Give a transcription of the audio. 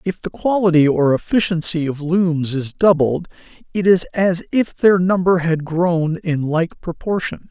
If the quality or efficiency of looms is doubled, it is as if their number had grown in like proportion.